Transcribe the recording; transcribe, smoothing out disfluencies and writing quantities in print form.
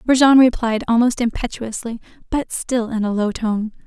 Brajan replied almost impetuously, but still in a low tone.